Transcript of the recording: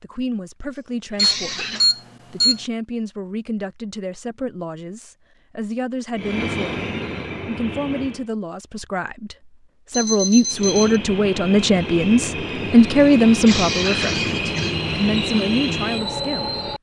The queen was perfectly transported. The two champions were reconducted to their separate lodges, as the others had been before, in conformity to the laws prescribed. Several mutes were ordered to wait on the champions, and carry them some proper refreshment, commencing a new trial of skill.